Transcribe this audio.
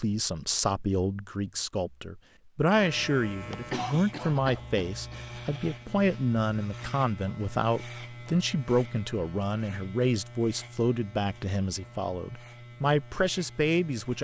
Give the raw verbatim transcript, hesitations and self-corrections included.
please some soppy old Greek sculptor. But I assure you that if it weren't for my face, I'd be a quiet nun in the convent without—" Then she broke into a run, and her raised voice floated back to him as he followed. "My precious babies, which